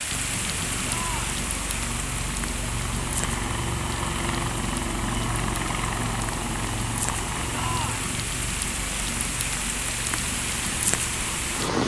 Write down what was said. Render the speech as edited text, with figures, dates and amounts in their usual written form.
(no speech)